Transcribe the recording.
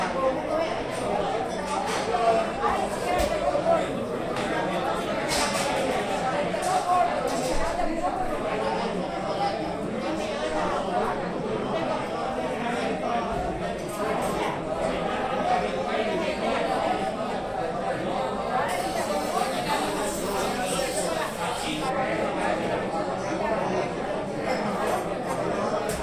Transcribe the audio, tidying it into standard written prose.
(no speech)